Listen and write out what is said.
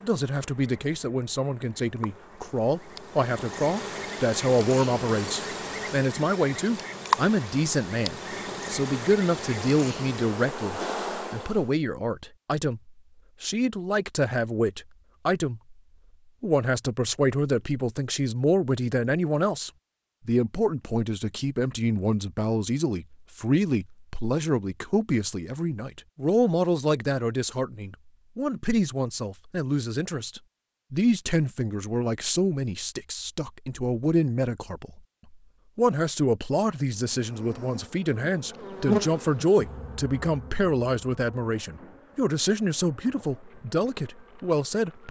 Does it have to be the case that when someone can say to me, crawl, I have to crawl? That's how a worm operates. And it's my way too. I'm a decent man, so be good enough to deal with me directly and put away your art. Item. She'd like to have wit. Item. One has to persuade her that people think she's more witty than anyone else. The important point is to keep emptying one's bowels easily, freely, pleasurably, copiously every night. Role models like that are disheartening. One pities oneself and loses interest. These 10 fingers were like so many sticks stuck into a wooden metacarpal. One has to applaud these decisions with one's feet and hands, to jump for joy, to become paralyzed with admiration. Your decision is so beautiful, delicate, well said.